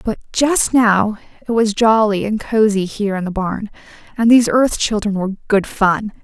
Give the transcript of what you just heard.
But just now, it was jolly and cozy here in the barn, and these Earth children were good fun.